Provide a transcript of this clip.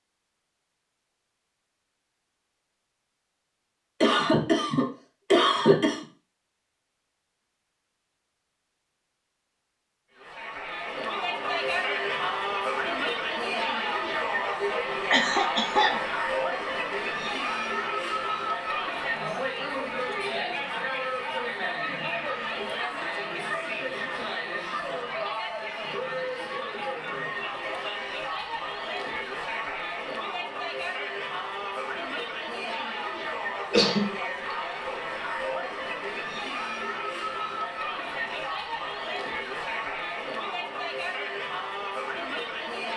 (no speech)